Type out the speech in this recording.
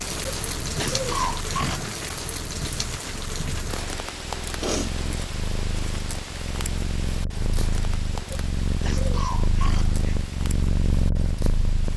(no speech)